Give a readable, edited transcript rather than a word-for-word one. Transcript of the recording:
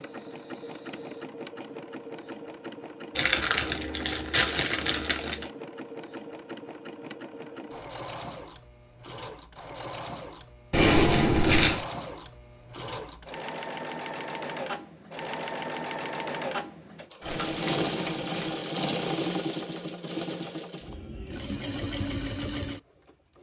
(no speech)